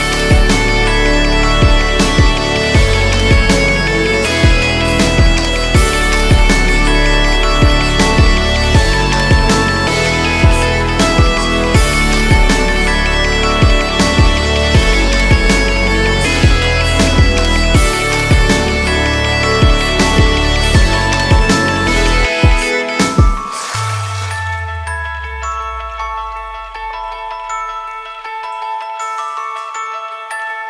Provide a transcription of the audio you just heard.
(no speech)